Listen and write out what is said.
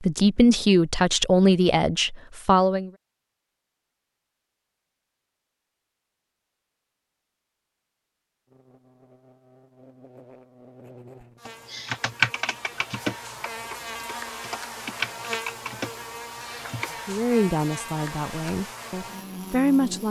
The deepened hue touched only the edge, following rearing down the slide that way. Very much like